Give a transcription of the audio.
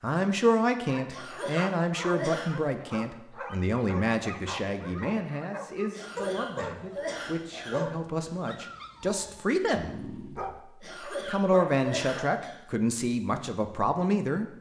I'm sure I can't, and I'm sure Button Bright can't. And the only magic the Shaggy Man has is the Love Bug, which won't help us much. Just free them. Commodore Van Schatrack couldn't see much of a problem either.